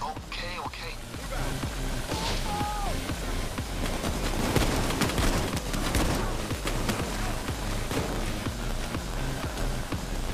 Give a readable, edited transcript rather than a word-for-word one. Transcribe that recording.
(no speech)